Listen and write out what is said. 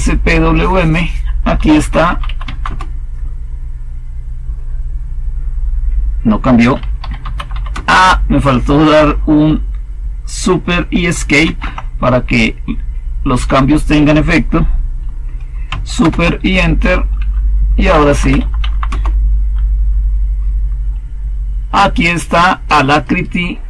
CPWM, aquí está, no cambió. Me faltó dar un Super Escape para que los cambios tengan efecto. Super y Enter, y ahora sí, aquí está Alacrity